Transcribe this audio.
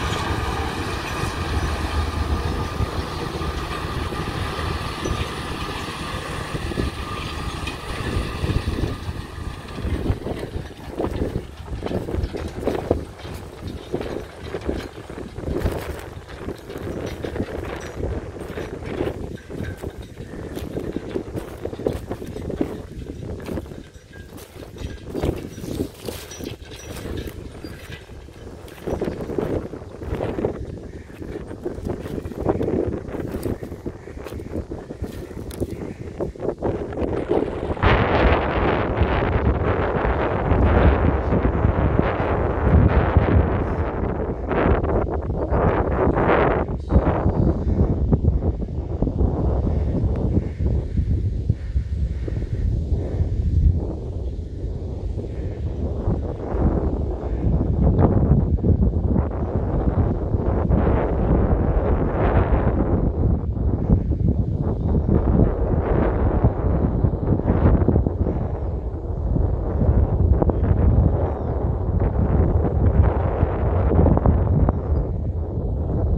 (no speech)